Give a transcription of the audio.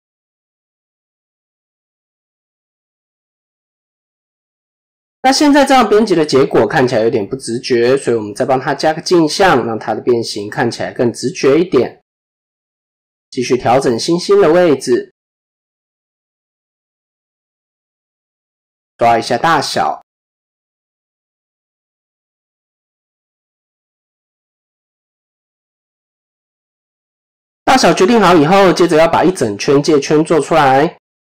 那现在这样编辑的结果看起来有点不直觉，所以我们再帮它加个镜像，让它的变形看起来更直觉一点。继续调整星星的位置，抓一下大小，大小决定好以后，接着要把一整圈界圈做出来。